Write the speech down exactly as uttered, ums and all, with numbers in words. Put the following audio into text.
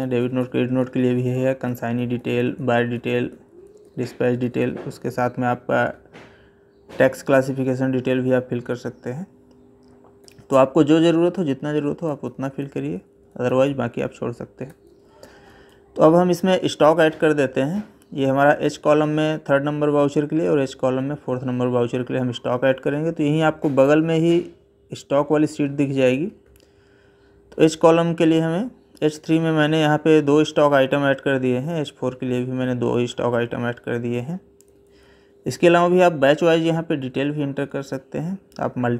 Debit note credit note के लिए भी है consignee detail, buyer detail, dispatch detail, उसके साथ में आपका टैक्स क्लासिफिकेशन डिटेल भी आप फिल कर सकते हैं। तो आपको जो ज़रूरत हो, जितना ज़रूरत हो आप उतना फिल करिए, अदरवाइज़ बाकी आप छोड़ सकते हैं। तो अब हम इसमें स्टॉक ऐड कर देते हैं। ये हमारा एच कॉलम में थर्ड नंबर वाउचर के लिए और एच कॉलम में फोर्थ नंबर वाउचर के लिए हम स्टॉक ऐड करेंगे। तो यहीं आपको बगल में ही स्टॉक वाली सीट दिख जाएगी। तो एच कॉलम के लिए हमें एच थ्री में मैंने यहाँ पे दो स्टॉक आइटम ऐड कर दिए हैं, एच फोर के लिए भी मैंने दो स्टॉक आइटम ऐड कर दिए हैं। इसके अलावा भी आप बैच वाइज यहाँ पे डिटेल भी इंटर कर सकते हैं। आप मल्टी